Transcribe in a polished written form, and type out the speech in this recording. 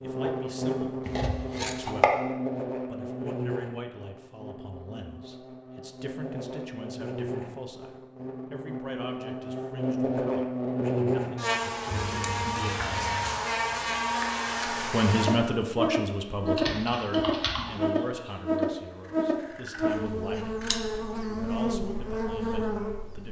If light be simple, it works well, but if ordinary white light fall upon a lens, its different constituents have different foci. Every bright object is fringed with color, meaning nothing like the clear image can be obtained. When his method of fluxions was published, another and a worse controversy arose, this time with lighting. He read also of the Bellian method, the